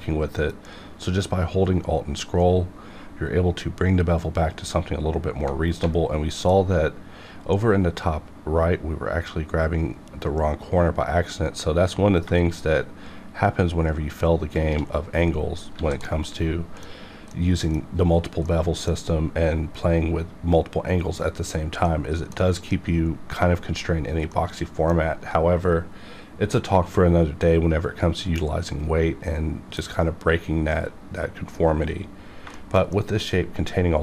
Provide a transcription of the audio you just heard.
with it. So just by holding Alt and scroll, you're able to bring the bevel back to something a little bit more reasonable. And we saw that over in the top right, we were actually grabbing the wrong corner by accident. So that's one of the things that happens whenever you fail the game of angles when it comes to using the multiple bevel system and playing with multiple angles at the same time, is it does keep you kind of constrained in a boxy format. However, it's a talk for another day whenever it comes to utilizing weight and just kind of breaking that conformity. But with this shape containing all